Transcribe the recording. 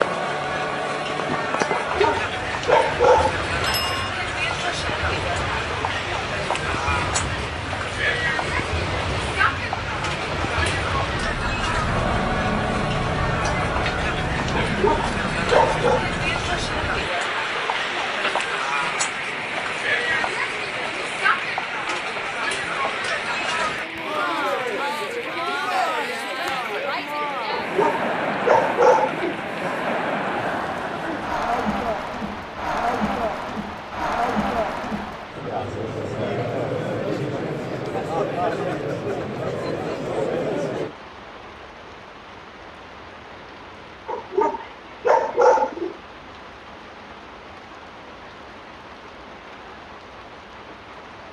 (no speech)